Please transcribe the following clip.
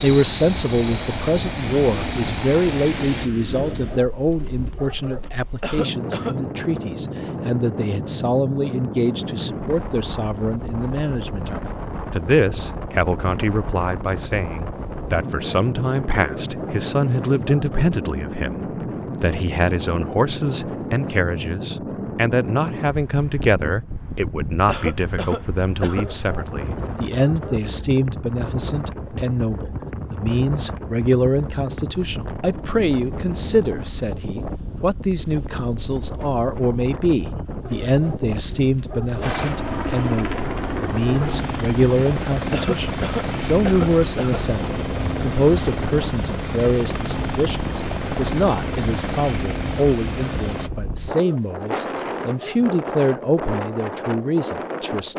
They were sensible that the present war was very lately the result of their own importunate applications and entreaties, and that they had solemnly engaged to support their sovereign in the management of it. To this Cavalcanti replied by saying that for some time past his son had lived independently of him, that he had his own horses and carriages, and that not having come together, it would not be difficult for them to leave separately. The end they esteemed beneficent and noble, the means regular and constitutional. "I pray you consider," said he, "what these new councils are or may be. The end they esteemed beneficent and noble, the means regular and constitutional, so numerous an assembly, composed of persons of various dispositions, was not, it is probable, wholly influenced by the same motives, and few declared openly their true reason.